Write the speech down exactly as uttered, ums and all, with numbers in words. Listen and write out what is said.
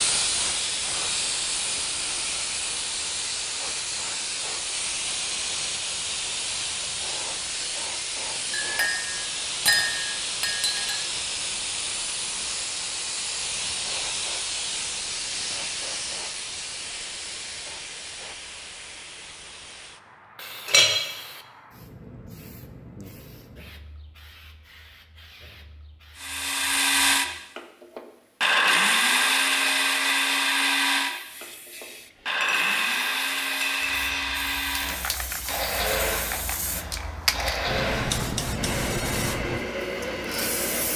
(no speech)